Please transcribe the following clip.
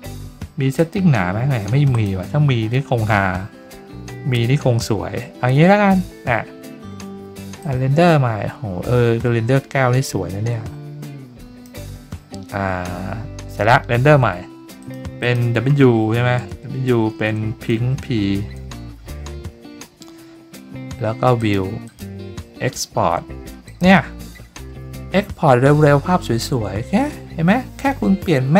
มีเซตติ้งหนาไหมแหมไม่มีว่ะถ้ามีนี่คงหามีนี่คงสวยอย่างนี้แล้วกันเรนเดอร์มาโหก็เรนเดอร์แก้วนี่สวยนะเนี่ยเสร็จแล้วเรนเดอร์ใหม่เป็น W ใช่ไหม W เป็น Pink P แล้วก็ View Export เนี่ย Export เร็วๆภาพสวยๆแค่เห็นไหมแค่คุณเปลี่ยนแม่